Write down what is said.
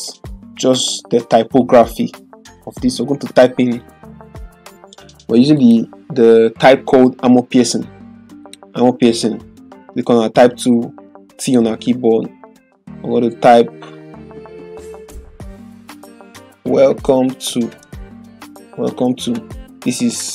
just the typography of this. We're going to type in, we're using the type code armor piercing. Click on our type 2 T on our keyboard. We're going to type welcome to. This is